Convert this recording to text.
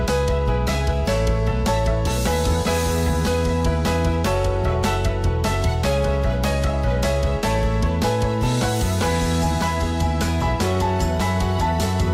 (no speech)